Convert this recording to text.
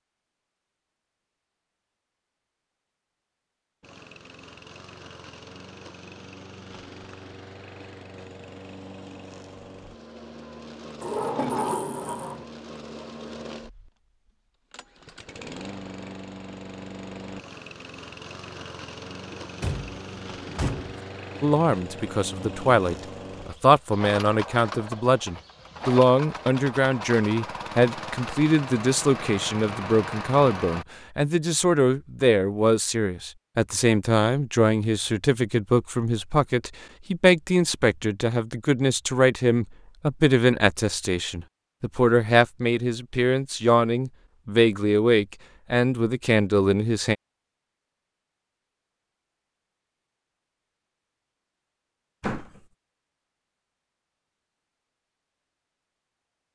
Alarmed because of the twilight, a thoughtful man on account of the bludgeon. The long underground journey had completed the dislocation of the broken collarbone, and the disorder there was serious. At the same time, drawing his certificate book from his pocket, he begged the inspector to have the goodness to write him a bit of an attestation. The porter half made his appearance, yawning, vaguely awake, and with a candle in his hand.